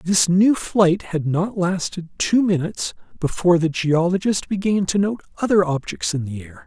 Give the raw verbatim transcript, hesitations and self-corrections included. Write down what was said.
This new flight had not lasted two minutes before the geologist began to note other objects in the air.